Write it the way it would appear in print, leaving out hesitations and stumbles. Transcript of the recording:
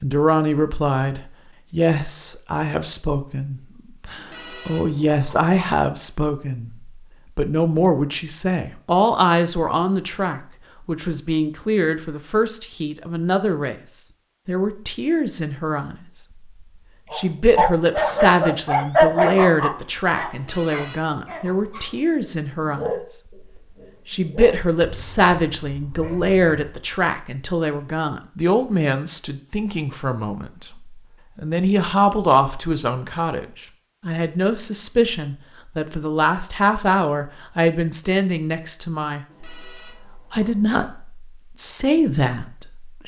Dorani replied, "Yes, I have spoken. Oh, yes, I have spoken." But no more would she say. All eyes were on the track, which was being cleared for the first heat of another race. There were tears in her eyes. She bit her lips savagely and glared at the track until they were gone. There were tears in her eyes. She bit her lips savagely and glared at the track until they were gone. The old man stood thinking for a moment, and then he hobbled off to his own cottage. I had no suspicion that for the last half hour I had been standing next to my... I did not say that,